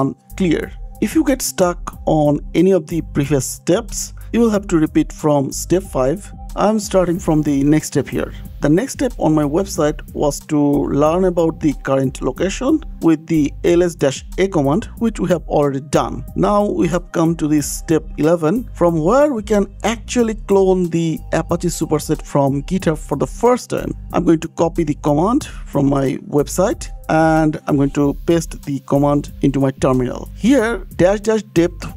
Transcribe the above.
Clear. If you get stuck on any of the previous steps, you will have to repeat from step 5. I'm starting from the next step here. The next step on my website was to learn about the current location with the ls-a command, which we have already done. Now we have come to this step 11, from where we can actually clone the Apache superset from GitHub for the first time. I'm going to copy the command from my website and I'm going to paste the command into my terminal. Here, --depth